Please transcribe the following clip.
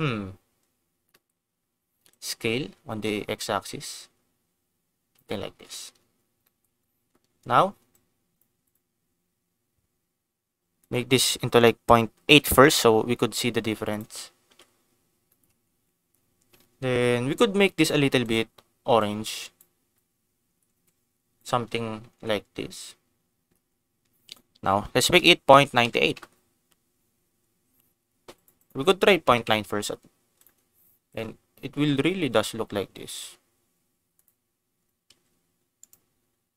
scale on the x-axis, something like this. Now make this into like 0.8 first, so we could see the difference. Then we could make this a little bit orange, something like this. Now let's make it 0.98. We could try 0.9 first, and it will really does look like this.